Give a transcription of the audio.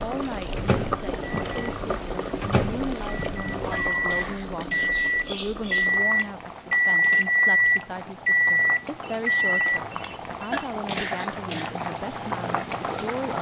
All night in the estate was still sleeping, the moon lighted on the light as Logan watched, for Reuben was worn out with suspense and slept beside his sister. This very short preface, Aunt Eleanor began to read in her best manner the story of